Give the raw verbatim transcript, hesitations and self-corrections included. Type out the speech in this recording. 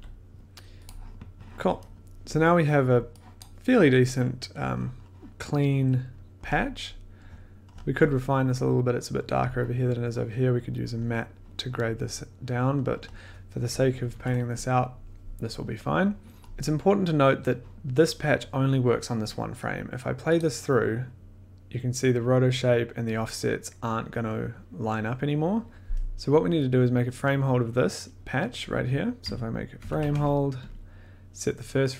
Cool. So now we have a fairly decent um, clean patch. We could refine this a little bit. It's a bit darker over here than it is over here. We could use a matte to grade this down, but for the sake of painting this out, this will be fine. It's important to note that this patch only works on this one frame. If I play this through, you can see the roto shape and the offsets aren't going to line up anymore. So what we need to do is make a frame hold of this patch right here. So if I make a frame hold, set the first